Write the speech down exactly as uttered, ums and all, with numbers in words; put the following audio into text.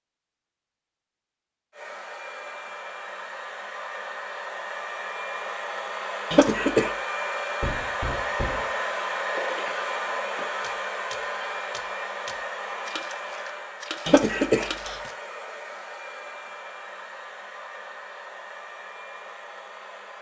(no speech)